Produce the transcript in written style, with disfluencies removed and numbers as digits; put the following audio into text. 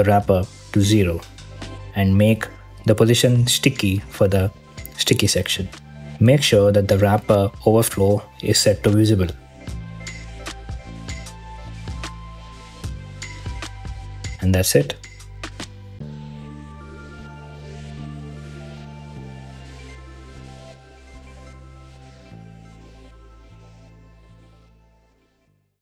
wrapper to 0 and make the position sticky for the sticky section. Make sure that the wrapper overflow is set to visible. And that's it.